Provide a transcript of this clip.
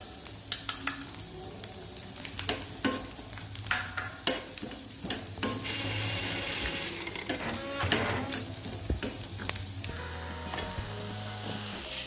(no speech)